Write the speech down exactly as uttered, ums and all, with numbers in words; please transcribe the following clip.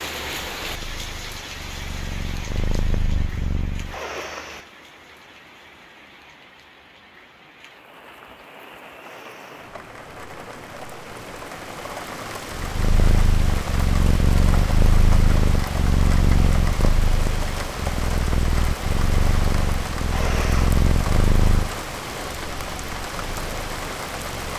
(no speech)